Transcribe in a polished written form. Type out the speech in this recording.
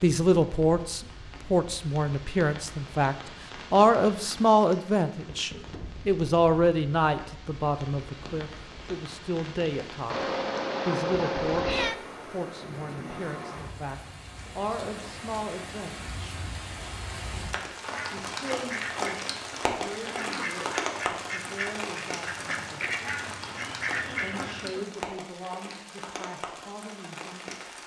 These little ports more in appearance than fact, are of small advantage. It was already night at the bottom of the cliff. It was still day at top. These little ports more in appearance than fact, are of small advantage. And showed that they belonged to the class